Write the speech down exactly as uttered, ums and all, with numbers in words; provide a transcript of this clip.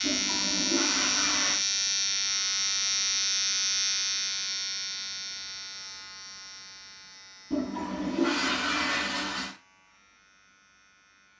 (no speech)